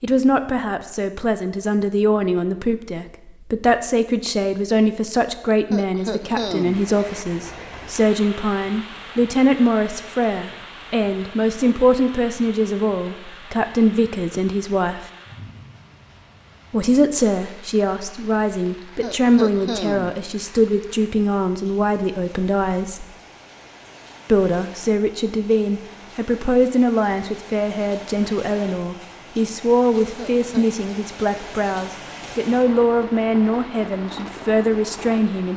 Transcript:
It was not perhaps so pleasant as under the awning on the poop deck, but that sacred shade was only for such great men as the captain and his officers, Surgeon Pine, Lieutenant Maurice Frere, and, most important personages of all, Captain Vickers and his wife. "What is it, sir?" she asked, rising, but trembling with terror as she stood with drooping arms and widely opened eyes. Builder, Sir Richard Devine, had proposed an alliance with fair-haired, gentle Eleanor. He swore, with fierce knitting of his black brows, that no law of man nor heaven should further restrain him in